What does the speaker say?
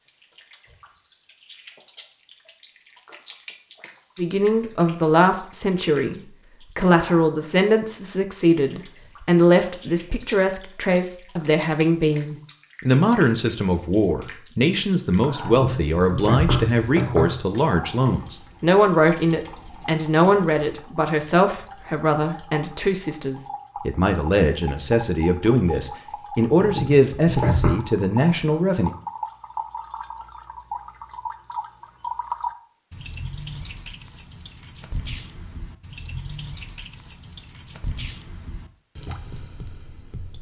Beginning of the last century, collateral descendants succeeded and left this picturesque trace of their having been. In the modern system of war, nations the most wealthy are obliged to have recourse to large loans. No one wrote in it, and no one read it but herself, her brother, and 2 sisters. It might allege a necessity of doing this in order to give efficacy to the national revenue.